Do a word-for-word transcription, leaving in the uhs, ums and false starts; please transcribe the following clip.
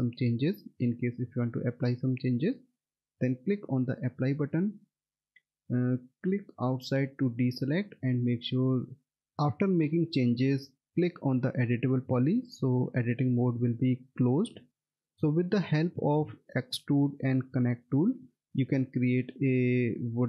some changes. In case if you want to apply some changes, then click on the apply button, uh, click outside to deselect, and make sure after making changes click on the editable poly, so editing mode will be closed. So with the help of extrude and connect tool, you can create a wood